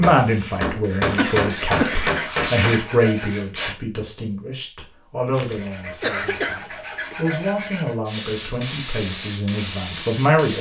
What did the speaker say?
Man in fight wearing a gold cap and his grey beard could be distinguished all over the long silver side, was walking along about 20 paces in advance of Mario.